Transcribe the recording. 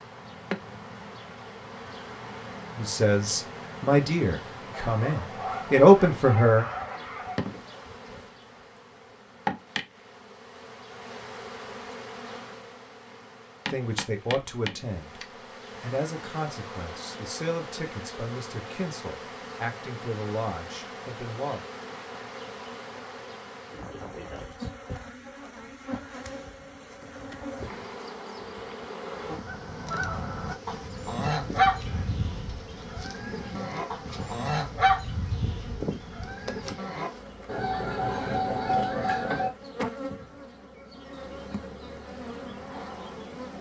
He says, "My dear, come in." It opened for her. Thing which they ought to attend. And as a consequence, the sale of tickets by Mr. Kinsale, acting for the lodge, had been lulled.